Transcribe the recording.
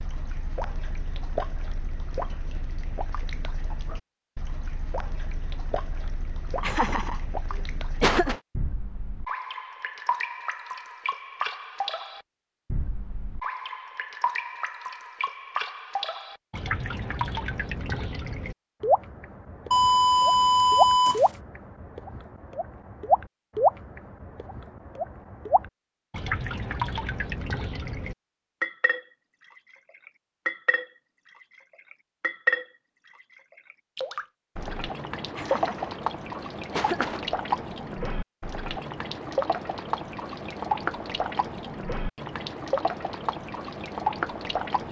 (no speech)